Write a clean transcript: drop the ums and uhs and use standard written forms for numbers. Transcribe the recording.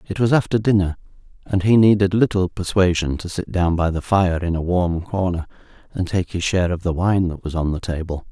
It was after dinner, and he needed little persuasion to sit down by the fire in a warm corner and take his share of the wine that was on the table.